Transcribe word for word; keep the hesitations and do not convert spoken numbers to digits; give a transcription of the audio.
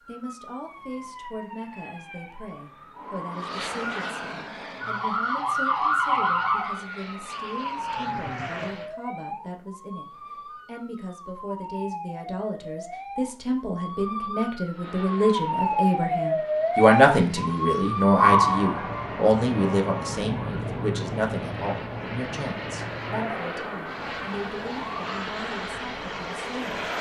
They must all face toward Mecca as they pray, for that is the sacred city, and Muhammad so considered it because of the mysterious temple called Kaaba that was in it, and because before the days of the idolaters, this temple had been connected with the religion of Abraham. You are nothing to me, really, nor I to you. Only we live on the same earth, which is nothing at all, mere chance. One for a time, and they believed that Muhammad himself had been slain.